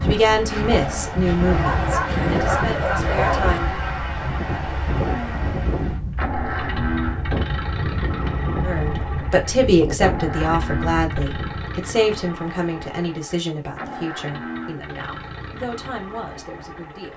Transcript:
She began to miss new movements and to spend her spare time. But Tibby accepted the offer gladly. It saved him from coming to any decision about the future. Them now. Though time was, there was a good deal.